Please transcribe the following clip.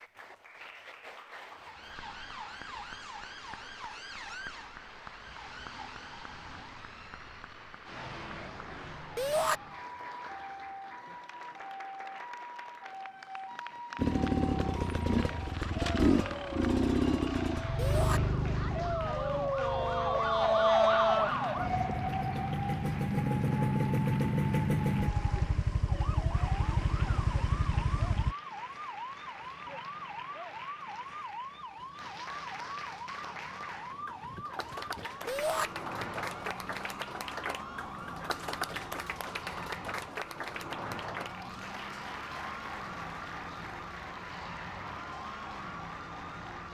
(no speech)